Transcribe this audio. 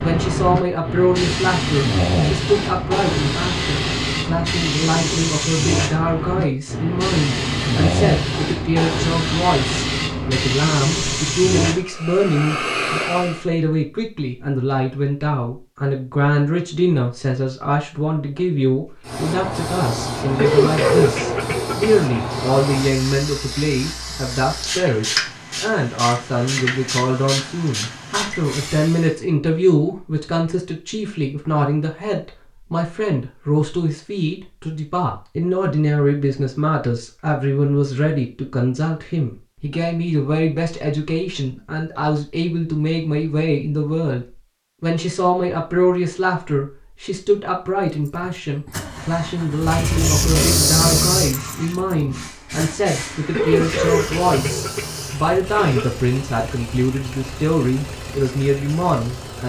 When she saw my approaching flashlight, she stood upright in action, flashing the lightning of her big dark eyes in mine, and said with a tear-choked voice, like a lamp with too many wicks burning, the oil flared away quickly and the light went out, and a grand rich dinner such as I should want to give you would upset us in weather like this. Nearly all the young men of the place have thus perished, and our son will be called on soon. After a 10-minute interview, which consisted chiefly of nodding the head, my friend rose to his feet to depart. In ordinary business matters, everyone was ready to consult him. He gave me the very best education, and I was able to make my way in the world. When she saw my uproarious laughter, she stood upright in passion, flashing the lightning of her big dark eyes in mine, and said with a tear-choked voice. By the time the prince had concluded the story, it was nearly morning,